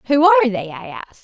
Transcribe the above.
Who are they, I asked.